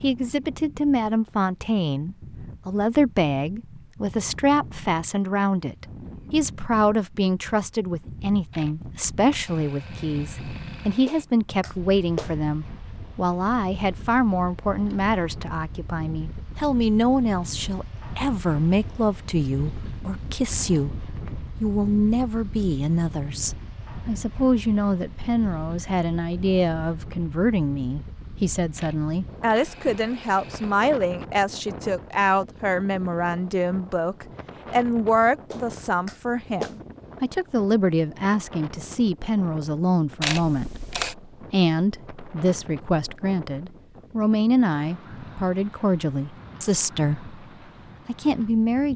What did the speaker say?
He exhibited to Madame Fontaine a leather bag with a strap fastened round it. He is proud of being trusted with anything, especially with keys, and he has been kept waiting for them, while I had far more important matters to occupy me. Tell me no one else shall ever make love to you or kiss you. You will never be another's. I suppose you know that Penrose had an idea of converting me, he said suddenly. Alice couldn't help smiling as she took out her memorandum book and worked the sum for him. I took the liberty of asking to see Penrose alone for a moment, and, this request granted, Romaine and I parted cordially. Sister, I can't be married